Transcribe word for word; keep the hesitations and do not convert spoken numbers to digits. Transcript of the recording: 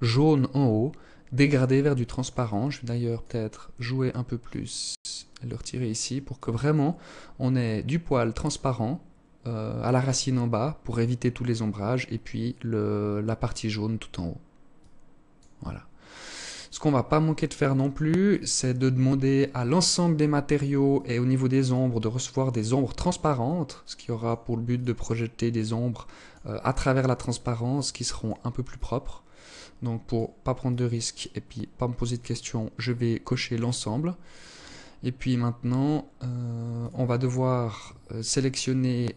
jaune en haut, dégradé vers du transparent. Je vais d'ailleurs peut-être jouer un peu plus, le retirer ici, pour que vraiment on ait du poil transparent euh, à la racine en bas, pour éviter tous les ombrages, et puis le, la partie jaune tout en haut. Voilà. Ce qu'on va pas manquer de faire non plus, c'est de demander à l'ensemble des matériaux et au niveau des ombres de recevoir des ombres transparentes, ce qui aura pour le but de projeter des ombres euh, à travers la transparence qui seront un peu plus propres. Donc pour pas prendre de risques et puis pas me poser de questions, je vais cocher l'ensemble. Et puis maintenant, euh, on va devoir sélectionner